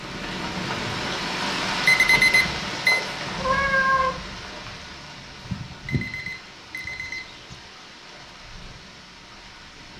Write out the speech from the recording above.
(no speech)